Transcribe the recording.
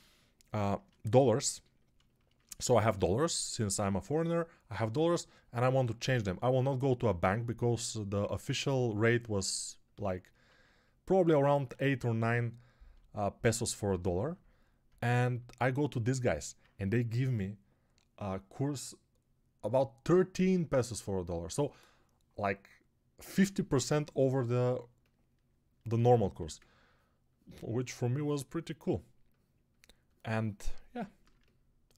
dollars. So I have dollars, since I'm a foreigner, I have dollars, and I want to change them. I will not go to a bank because the official rate was like probably around 8 or 9 pesos for a dollar. And I go to these guys, and they give me a course about 13 pesos for a dollar. So like 50% over the normal course, which for me was pretty cool. And yeah,